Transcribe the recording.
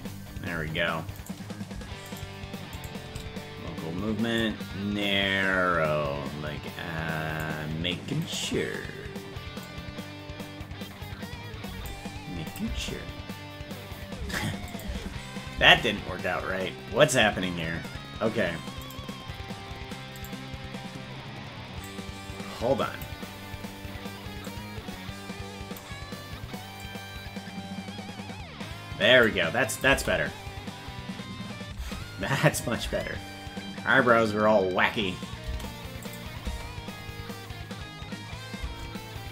There we go. Local movement, narrow, like, making sure. Making sure. That didn't work out right. What's happening here? Okay. Hold on. There we go. That's better. That's much better. Eyebrows are all wacky.